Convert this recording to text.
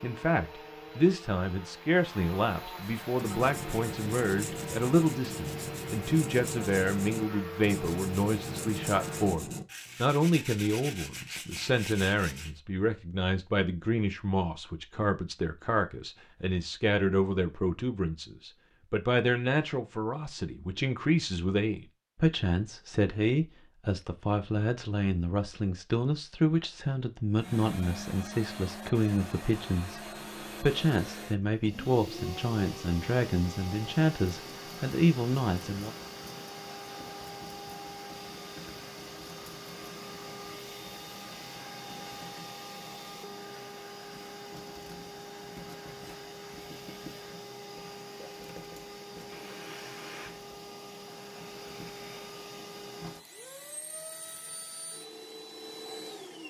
In fact, this time had scarcely elapsed before the black points emerged at a little distance, and 2 jets of air mingled with vapor were noiselessly shot forth. Not only can the old ones, the centenarians, be recognized by the greenish moss which carpets their carcass and is scattered over their protuberances, but by their natural ferocity, which increases with age. "Perchance," said he, as the 5 lads lay in the rustling stillness through which sounded the monotonous and ceaseless cooing of the pigeons, "perchance there may be dwarfs and giants and dragons and enchanters and evil knights and what."